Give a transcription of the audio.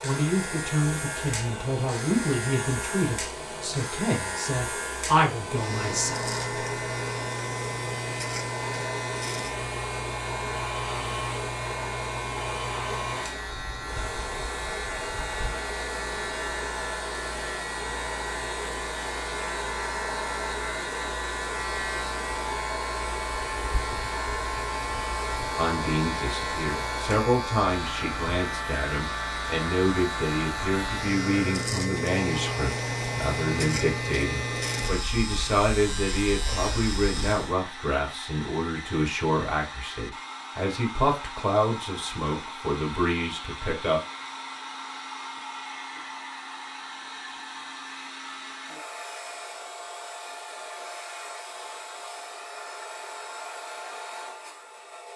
When the youth returned to the king and told how rudely he had been treated, Sir Kay said, "I will go myself." Undine disappeared. Several times she glanced at him and noted that he appeared to be reading from the manuscript rather than dictating, but she decided that he had probably written out rough drafts in order to assure accuracy. As he puffed clouds of smoke for the breeze to pick up,